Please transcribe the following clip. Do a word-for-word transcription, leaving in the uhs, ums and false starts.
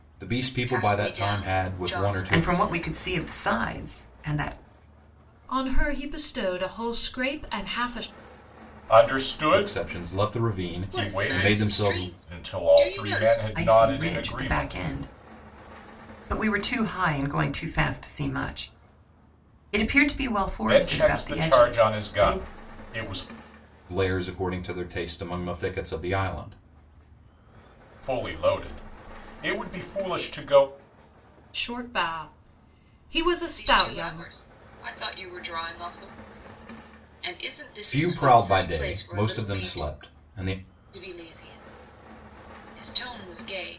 The Beast People by that time had with one or two. And from what we could see of the sides, and that... On her he bestowed a whole scrape and half a... Understood. No exceptions left the ravine. He waited and made themselves... Until all three men had nodded in agreement. At the back end. But we were too high and going too fast to see much. It appeared to be well forested about the edges. Then checks the charge on his gun. It was... Layers according to their taste among the thickets of the island. Fully loaded. It would be foolish to go... Short bow. He was a stout young... Hours. I thought you were drawing off them. And isn't this Few prowled by day, most of them slept. And the... To be lazy in. His tone was gay,